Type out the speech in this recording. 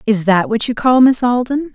Is that what you call Miss Alden?